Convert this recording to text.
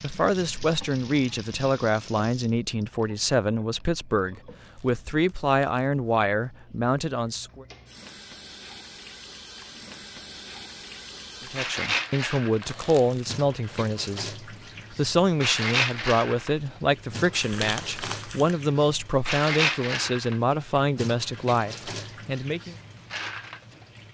The farthest western reach of the telegraph lines in 1847 was Pittsburgh, with 3-ply iron wire mounted on square protection, ranged from wood to coal in the smelting furnaces. The sewing machine had brought with it, like the friction match, one of the most profound influences in modifying domestic life and making